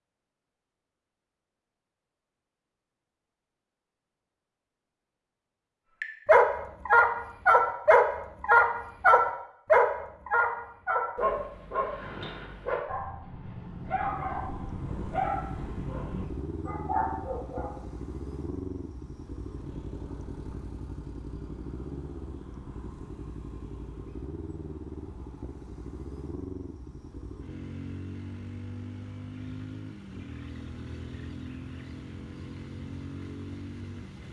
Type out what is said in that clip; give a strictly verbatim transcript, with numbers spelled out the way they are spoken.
(no speech)